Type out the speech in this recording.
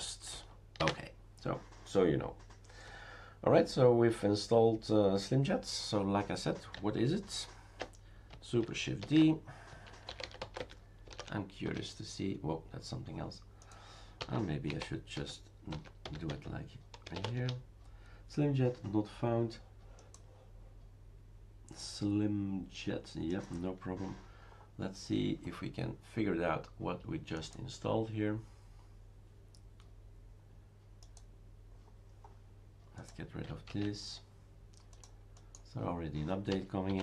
Okay, so you know. Alright, so we've installed SlimJet. So like I said, what is it? Super Shift D. I'm curious to see, whoa, that's something else. Maybe I should just do it like right here. SlimJet not found. SlimJet, yep, no problem. Let's see if we can figure out what we just installed here. Let's get rid of this. So already an update coming in.